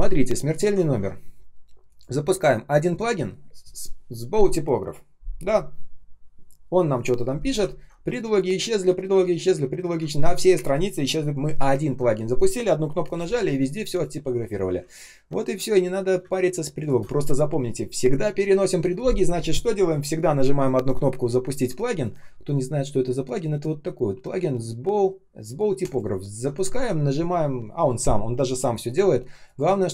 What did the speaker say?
Смотрите, смертельный номер. Запускаем один плагин с Bow-типограф. Да, он нам что-то там пишет. Предлоги исчезли, предлоги исчезли, предлоги исчезли. На всей странице исчезли. Мы один плагин запустили, одну кнопку нажали и везде все оттипографировали. Вот и все, и не надо париться с предлогом. Просто запомните, всегда переносим предлоги. Значит, что делаем? Всегда нажимаем одну кнопку «Запустить плагин». Кто не знает, что это за плагин, это вот такой вот плагин с Bow-типограф. Запускаем, нажимаем, он даже сам все делает. Главное,